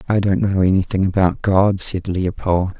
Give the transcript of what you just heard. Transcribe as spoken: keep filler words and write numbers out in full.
I don't know anything about God, said Leopold.